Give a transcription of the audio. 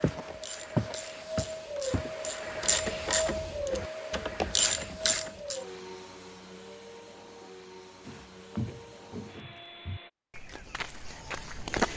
(no speech)